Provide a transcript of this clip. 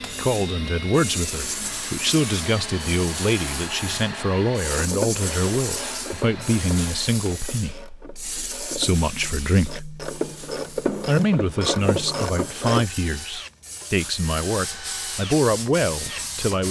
called and had words with her, which so disgusted the old lady that she sent for a lawyer and altered her will, without leaving me a single penny. So much for drink. I remained with this nurse about 5 years. Takes in my work, I bore up well till I was